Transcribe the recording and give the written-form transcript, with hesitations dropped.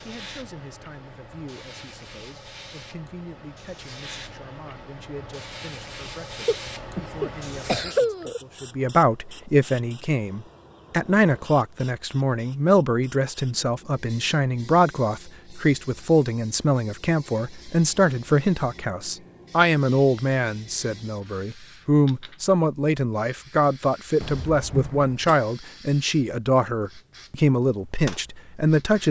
He had chosen his time with a view, as he supposed, of conveniently catching Mrs. Charmant when she had just finished her breakfast, before any other business people should be about, if any came. At 9 o'clock the next morning Melbury dressed himself up in shining broadcloth, creased with folding and smelling of camphor, and started for Hintock House. "I am an old man," said Melbury, "whom, somewhat late in life, God thought fit to bless with one child, and she a daughter." He became a little pinched, and the touches